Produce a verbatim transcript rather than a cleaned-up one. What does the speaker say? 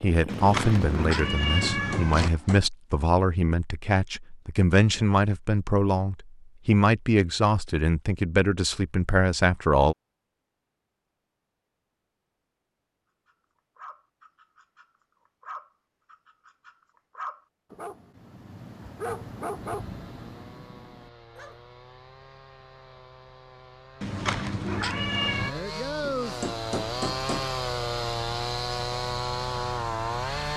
He had often been later than this. He might have missed the volor he meant to catch. The convention might have been prolonged. He might be exhausted and think it better to sleep in Paris after all.